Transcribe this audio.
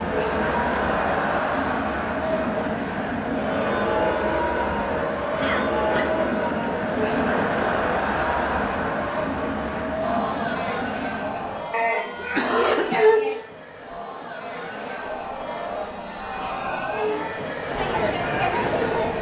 (no speech)